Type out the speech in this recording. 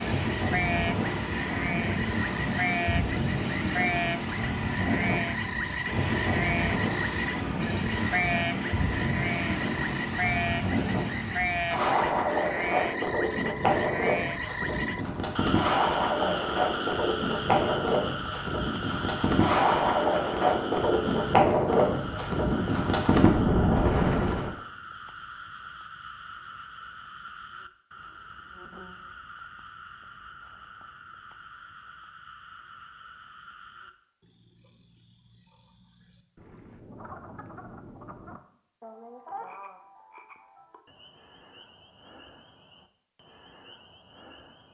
(no speech)